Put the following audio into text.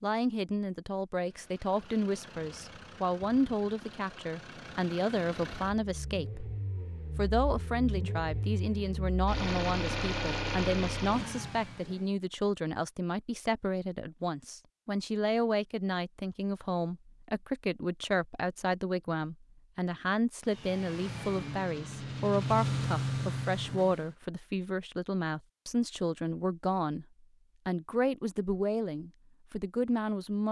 Lying hidden in the tall brakes, they talked in whispers, while one told of the capture and the other of a plan of escape. For though a friendly tribe, these Indians were not Onawanda's people, and they must not suspect that he knew the children, else they might be separated at once. When she lay awake at night thinking of home, a cricket would chirp outside the wigwam, and a hand slip in a leaf full of berries, or a bark tuft of fresh water for the feverish little mouth. Samson's children were gone, and great was the bewailing, for the good man was much